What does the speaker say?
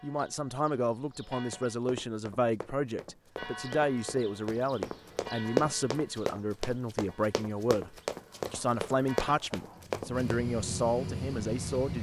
You might some time ago have looked upon this resolution as a vague project, but today you see it was a reality, and you must submit to it under a penalty of breaking your word. You sign a flaming parchment, surrendering your soul to him as Esau did